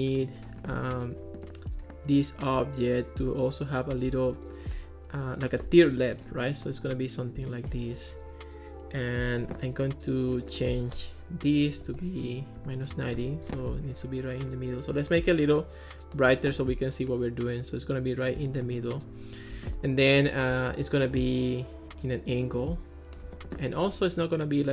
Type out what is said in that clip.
need this object to also have a little like a tier-let, right? So it's going to be something like this, and I'm going to change this to be -90, so it needs to be right in the middle. So let's make it a little brighter so we can see what we're doing. So it's going to be right in the middle, and then it's going to be in an angle, and also it's not going to be like